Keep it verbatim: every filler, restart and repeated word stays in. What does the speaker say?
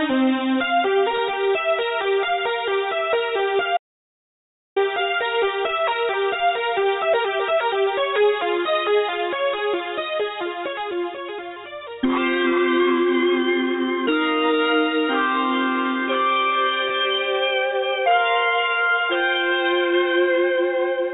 (no speech)